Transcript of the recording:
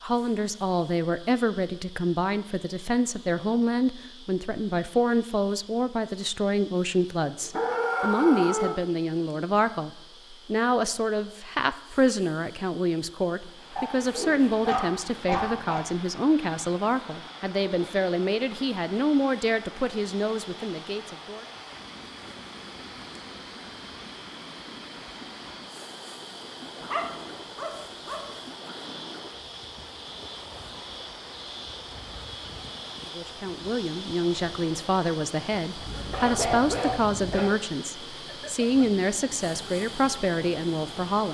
Hollanders all, they were ever ready to combine for the defense of their homeland when threatened by foreign foes or by the destroying ocean floods. Among these had been the young Lord of Arkell, now a sort of half-prisoner at Count William's court because of certain bold attempts to favor the Cods in his own castle of Arkell. Had they been fairly mated, he had no more dared to put his nose within the gates of Dork. Which Count William, young Jacqueline's father, was the head, had espoused the cause of the merchants, seeing in their success greater prosperity and wealth for Holland.